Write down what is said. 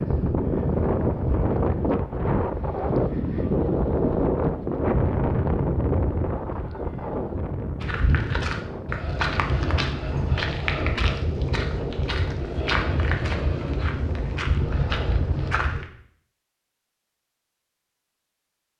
(no speech)